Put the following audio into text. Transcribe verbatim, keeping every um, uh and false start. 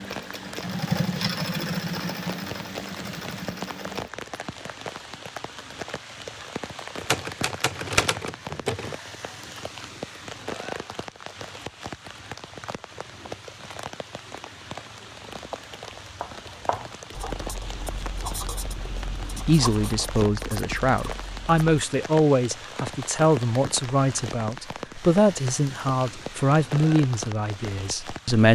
Easily disposed as a shroud. I mostly always have to tell them what to write about, but that isn't hard, for I've millions of ideas.